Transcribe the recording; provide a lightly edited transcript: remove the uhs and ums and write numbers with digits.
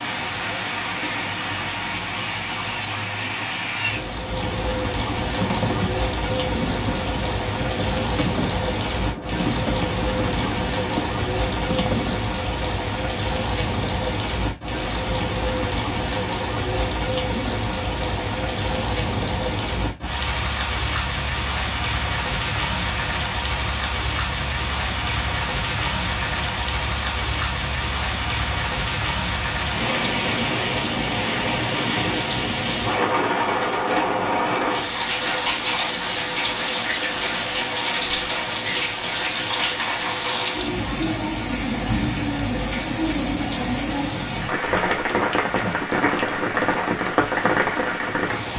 (no speech)